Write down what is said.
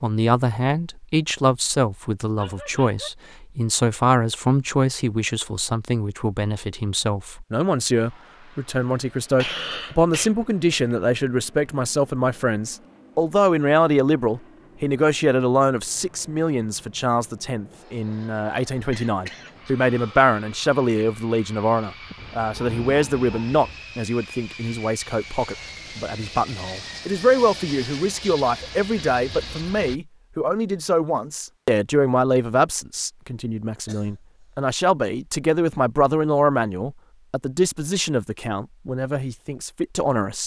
On the other hand, each loves self with the love of choice, insofar as from choice he wishes for something which will benefit himself. No, monsieur, returned Monte Cristo, upon the simple condition that they should respect myself and my friends. Although in reality a liberal, he negotiated a loan of 6 millions for Charles X in 1829, who made him a baron and chevalier of the Legion of Honor, so that he wears the ribbon not, as you would think, in his waistcoat pocket, but at his buttonhole. It is very well for you who risk your life every day, but for me, who only did so once, during my leave of absence, continued Maximilian, and I shall be, together with my brother-in-law Emmanuel, at the disposition of the Count whenever he thinks fit to honour us.